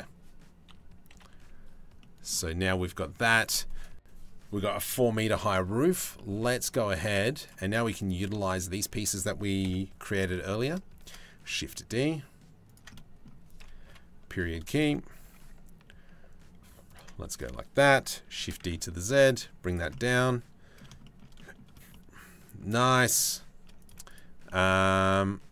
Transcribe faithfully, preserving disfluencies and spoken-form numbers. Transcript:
So now we've got that. We've got a four meter high roof. Let's go ahead and now we can utilize these pieces that we created earlier. Shift D, period key. Let's go like that. Shift D to the Z, bring that down. Nice. Um,